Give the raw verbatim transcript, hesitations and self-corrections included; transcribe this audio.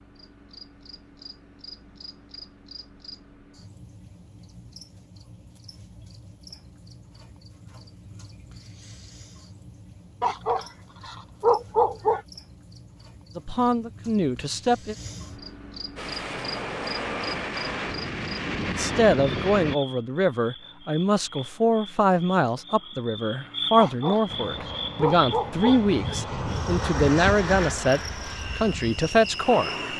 Upon the canoe to step in instead of going over the river, I must go four or five miles up the river, farther northward. I've gone three weeks into the Narragansett country to fetch corn.